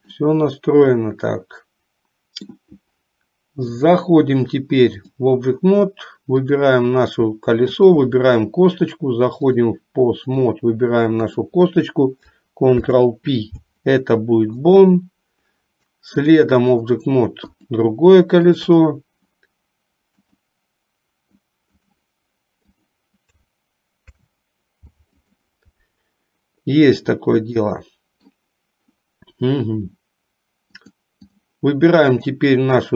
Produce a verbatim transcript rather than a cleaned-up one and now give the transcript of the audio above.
Все настроено так. Заходим теперь в Object Mode, выбираем наше колесо, выбираем косточку, заходим в Pose Mode, выбираем нашу косточку, контрол пи, это будет Bone, следом Object Mode, другое колесо, есть такое дело. Угу. Выбираем теперь нашу